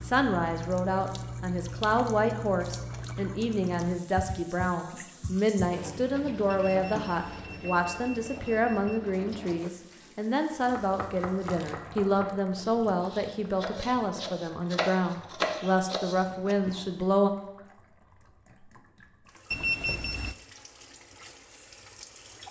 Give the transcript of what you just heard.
Sunrise rode out on his cloud-white horse, and Evening on his dusky brown. Midnight stood in the doorway of the hut, watched them disappear among the green trees, and then set about getting the dinner. He loved them so well that he built a palace for them underground, lest the rough winds should blow